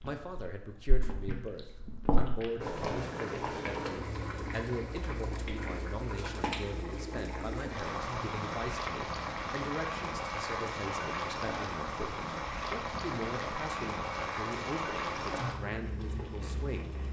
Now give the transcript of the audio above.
My father had procured for me a berth on board an old frigate at Plymouth, and the interval between my nomination and joining was spent by my parents in giving advice to me, and directions to the several places respecting my fate. What could be more passably unlikely than the opening of its grand musical swing?